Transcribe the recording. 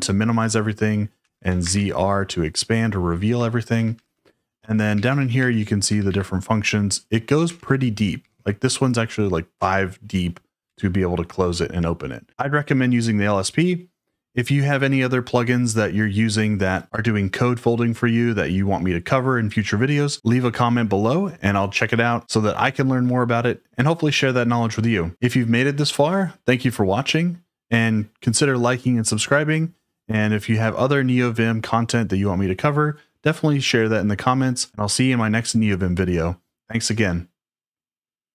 to minimize everything, and ZR to expand or reveal everything. And then down in here, you can see the different functions. It goes pretty deep. Like this one's actually like 5 deep to be able to close it and open it. I'd recommend using the LSP. If you have any other plugins that you're using that are doing code folding for you that you want me to cover in future videos, leave a comment below and I'll check it out so that I can learn more about it and hopefully share that knowledge with you. If you've made it this far, thank you for watching and consider liking and subscribing. And if you have other NeoVim content that you want me to cover, definitely share that in the comments and I'll see you in my next NeoVim video. Thanks again.